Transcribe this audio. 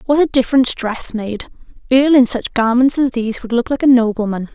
What a difference dress made. Earl in such garments as these would look like a nobleman.